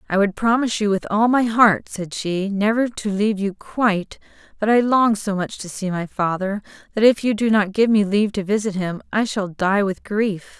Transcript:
"I would promise you with all my heart," said she, "never to leave you quite, but I long so much to see my father, that if you do not give me leave to visit him, I shall die with grief."